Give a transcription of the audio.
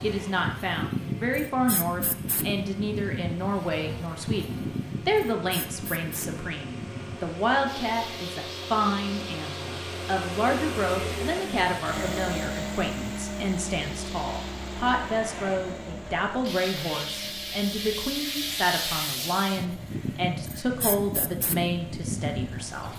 It is not found very far north and neither in Norway nor Sweden. There the lynx reigns supreme. The wildcat is a fine animal of larger growth than the cat of our familiar acquaintance and stands tall. Hot Best rode a dapple gray horse, and the queen sat upon a lion and took hold of its mane to steady herself.